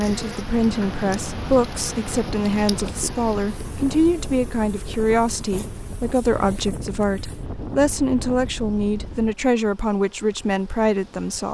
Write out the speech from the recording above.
of the printing press, books, except in the hands of the scholar, continued to be a kind of curiosity, like other objects of art, less an intellectual need than a treasure upon which rich men prided themselves.